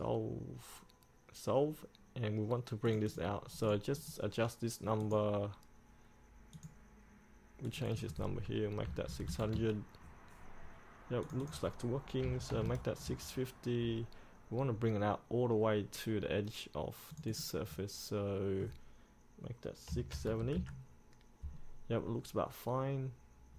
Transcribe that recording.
solve, and we want to bring this out. So just adjust this number. We change this number here, make that 600. Yep, looks like it's working. So make that 650. We want to bring it out all the way to the edge of this surface. So make that 670. Yep, it looks about fine.